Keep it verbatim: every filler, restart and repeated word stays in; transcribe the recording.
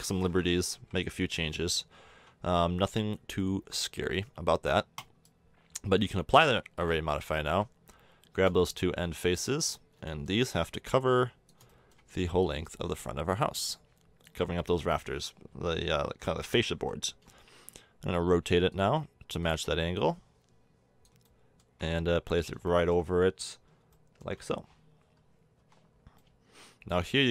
some liberties, make a few changes. Um, nothing too scary about that. But you can apply the array modifier now. Grab those two end faces, and these have to cover the whole length of the front of our house, covering up those rafters, the uh, kind of the fascia boards. I'm going to rotate it now to match that angle, and uh, place it right over it like so. Now here you